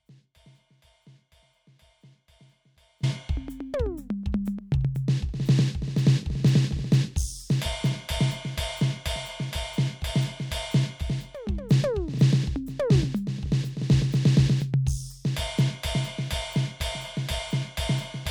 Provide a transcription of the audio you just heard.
(no speech)